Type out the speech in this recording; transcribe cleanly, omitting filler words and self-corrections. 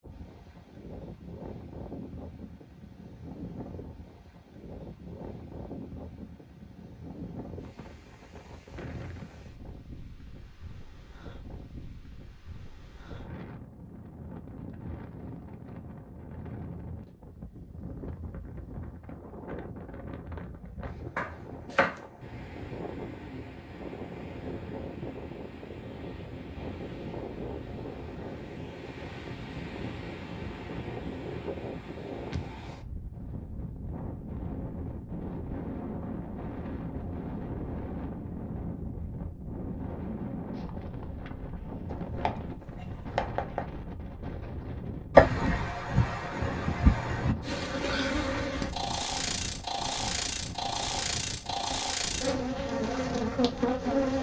(no speech)